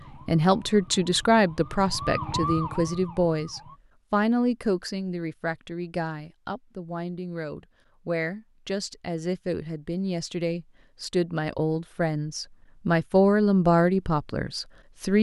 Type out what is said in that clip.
and helped her to describe the prospect to the inquisitive boys, finally coaxing the refractory Guy up the winding road, where, just as if it had been yesterday, stood my old friends, my 4 Lombardy poplars, 3